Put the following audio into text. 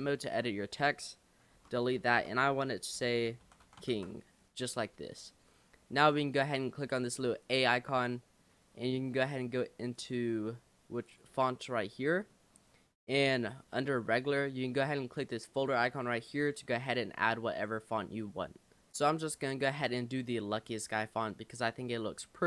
mode to edit your text, delete that, and I want it to say king, just like this. Now we can go ahead and click on this little A icon, and you can go ahead and go into which font right here, and under regular you can go ahead and click this folder icon right here to go ahead and add whatever font you want. So I'm just gonna go ahead and do the Luckiest Guy font because I think it looks pretty